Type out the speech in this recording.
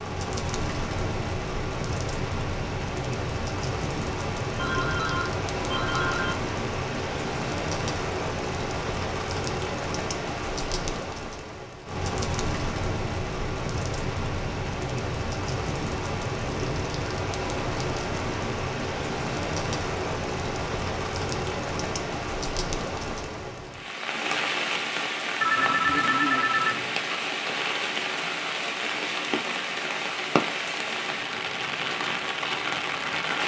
(no speech)